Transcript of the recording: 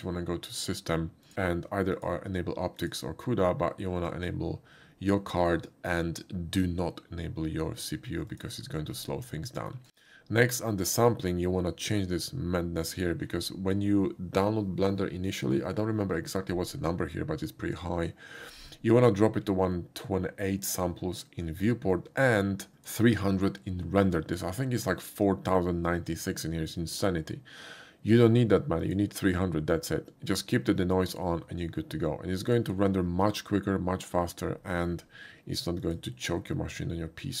you want to go to System and either enable optics or CUDA, but you want to enable your card and do not enable your CPU because it's going to slow things down. Next, on the sampling, you want to change this madness here, because when you download Blender initially, I don't remember exactly what's the number here, but it's pretty high. You want to drop it to 128 samples in viewport and 300 in render. This, I think it's like 4096 in here. It's insanity. You don't need that many, you need 300, that's it. Just keep the denoise on and you're good to go. And it's going to render much quicker, much faster, and it's not going to choke your machine and your PC.